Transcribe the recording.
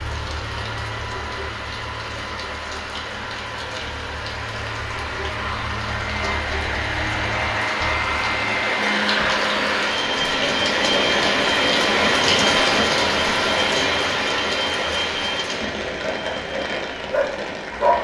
(no speech)